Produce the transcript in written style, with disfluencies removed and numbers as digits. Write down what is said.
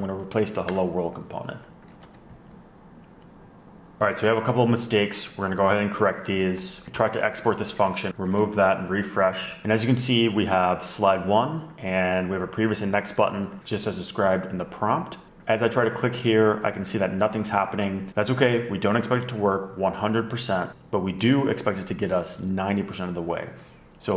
I'm going to replace the hello world component. All right, so we have a couple of mistakes. We're going to go ahead and correct these. Try to export this function, remove that and refresh. And as you can see, we have slide 1 and we have a previous and next button just as described in the prompt. As I try to click here, I can see that nothing's happening. That's okay. We don't expect it to work 100%, but we do expect it to get us 90% of the way.